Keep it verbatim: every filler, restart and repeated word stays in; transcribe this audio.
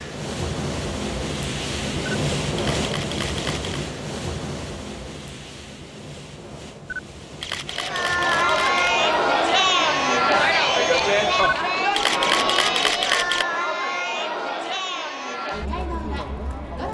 (no speech)